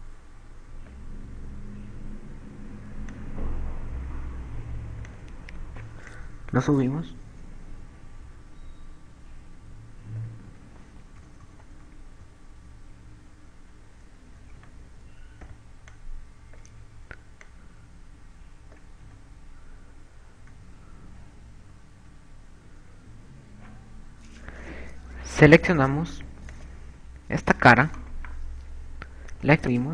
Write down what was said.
¿No subimos? Seleccionamos esta cara, la escribimos.